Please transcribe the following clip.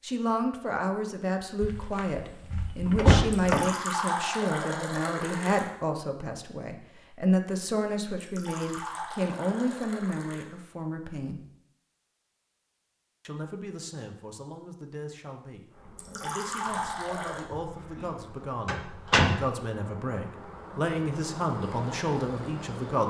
She longed for hours of absolute quiet, in which she might make herself sure that her malady had also passed away, and that the soreness which remained came only from the memory of former pain. She'll never be the same for so long as the days shall be, and this he hath sworn by the oath of the gods of Pegana, that the gods may never break, laying his hand upon the shoulder of each of the gods